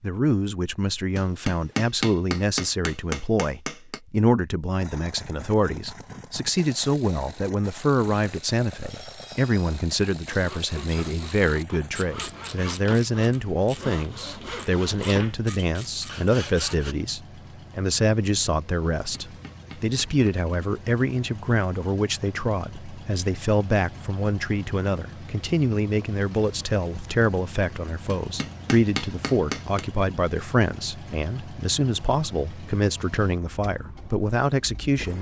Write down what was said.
the ruse which Mr. Young found absolutely necessary to employ in order to blind the Mexican authorities succeeded so well that when the fur arrived at Santa Fe, everyone considered the trappers had made a very good trade. But as there is an end to all things, there was an end to the dance and other festivities, and the savages sought their rest. They disputed, however, every inch of ground over which they trod, as they fell back from one tree to another, continually making their bullets tell with terrible effect on their foes, retreated to the fort occupied by their friends, and, as soon as possible, commenced returning the fire. But without execution